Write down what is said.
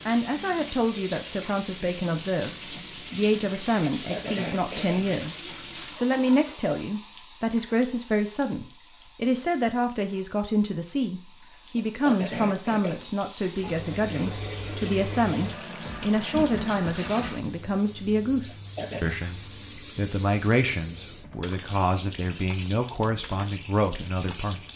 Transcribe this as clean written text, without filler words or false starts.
And as I have told you that Sir Francis Bacon observes, the age of a salmon exceeds not 10 years. So let me next tell you that his growth is very sudden. It is said that after he is got into the sea, he becomes from a salmlet not so big as a gudgeon to be a salmon in as short a time as a gosling becomes to be a goose. That the migrations were the cause of there being no corresponding growth in other parts.